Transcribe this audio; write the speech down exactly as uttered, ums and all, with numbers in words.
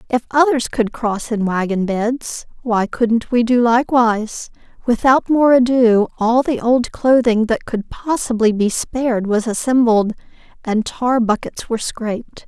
If others could cross in wagon beds, why couldn't we do likewise? Without more ado, all the old clothing that could possibly be spared was assembled, and tar buckets were scraped.